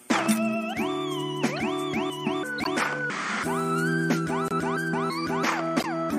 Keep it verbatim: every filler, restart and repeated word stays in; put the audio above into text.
(no speech)